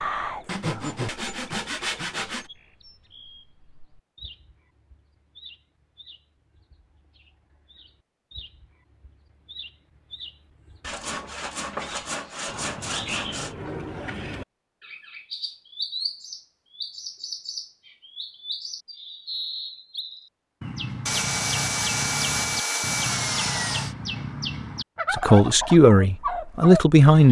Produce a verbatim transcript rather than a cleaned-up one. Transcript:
Called a skewery, a little behind